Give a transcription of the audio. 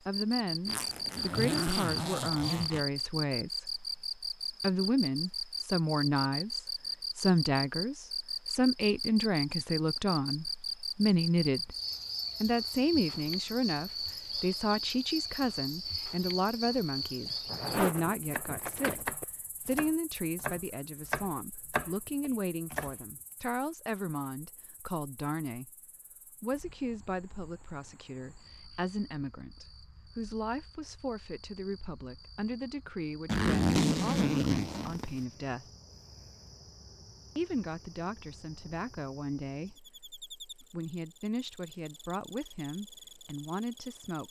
Of the men, the greater part were armed in various ways. Of the women, some wore knives, some daggers, some ate and drank as they looked on, many knitted. And that same evening, sure enough, they saw Chi-Chi's cousin and a lot of other monkeys, who had not yet got sick, sitting in the trees by the edge of a swamp, looking and waiting for them. Charles Evrémonde, called Darnay, was accused by the public prosecutor as an emigrant, whose life was forfeit to the Republic under the decree which granted all immigrants on pain of death. He even got the doctor some tobacco one day when he had finished what he had brought with him and wanted to smoke.